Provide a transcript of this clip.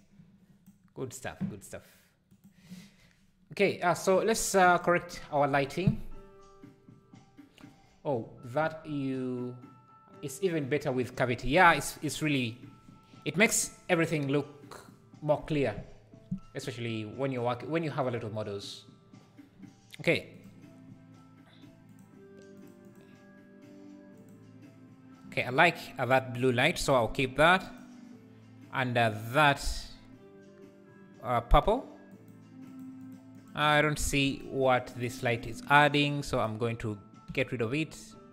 Good stuff, good stuff. Okay, so let's correct our lighting. Oh, that it's even better with cavity. Yeah, it's really, it makes everything look more clear, especially when you have a lot of models. Okay. Okay, I like that blue light, so I'll keep that. And that purple. I don't see what this light is adding, so I'm going to get rid of it.